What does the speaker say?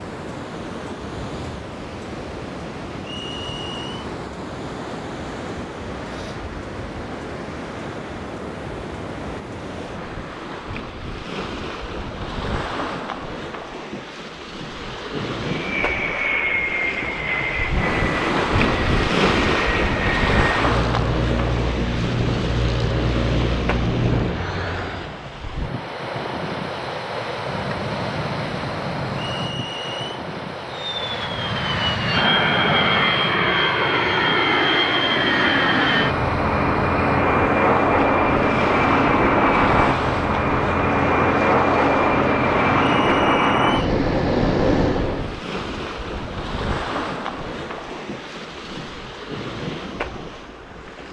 (no speech)